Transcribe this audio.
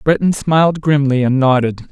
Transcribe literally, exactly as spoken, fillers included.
Breton smiled grimly and nodded.